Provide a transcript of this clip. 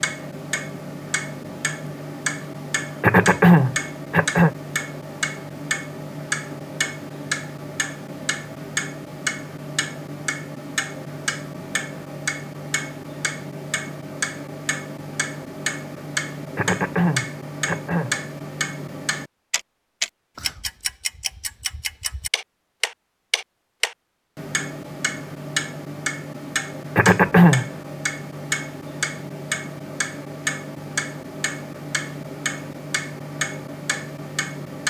(no speech)